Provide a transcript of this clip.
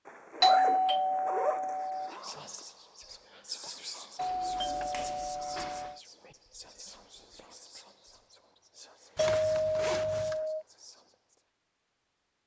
(no speech)